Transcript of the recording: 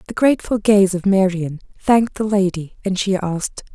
The grateful gaze of Marian thanked the lady, and she asked,